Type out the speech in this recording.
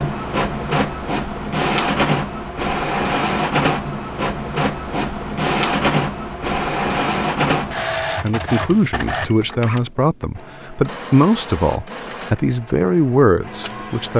and the conclusion to which thou hast brought them. But most of all, at these very words which thou